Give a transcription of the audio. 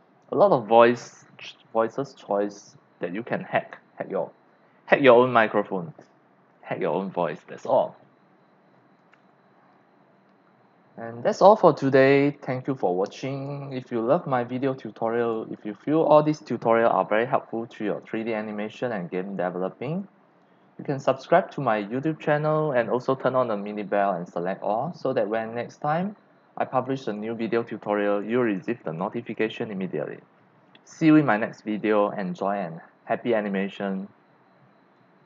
a lot of voices choice that you can hack your own microphone, hack your own voice. That's all. And that's all for today. Thank you for watching. If you love my video tutorial, if you feel all these tutorials are very helpful to your 3D animation and game developing, you can subscribe to my YouTube channel and also turn on the mini bell and select all, so that when next time I publish a new video tutorial, you'll receive the notification immediately. See you in my next video. Enjoy and happy animation.